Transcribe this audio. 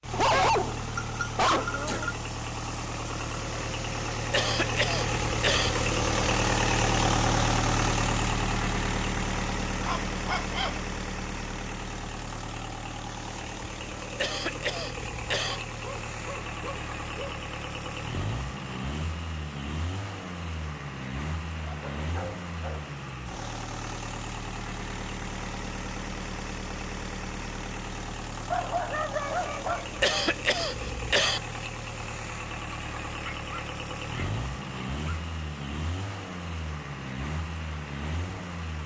(no speech)